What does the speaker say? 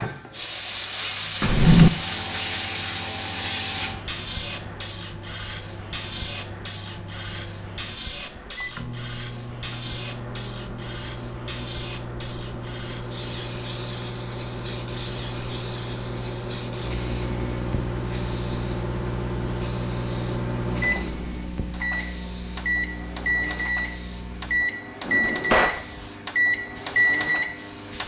(no speech)